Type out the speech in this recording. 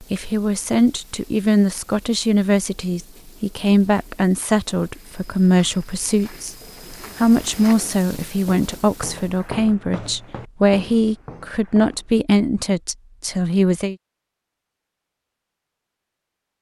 If he were sent to even the Scottish universities, he came back unsettled for commercial pursuits. How much more so if he went to Oxford or Cambridge, where he could not be entered till he was 18.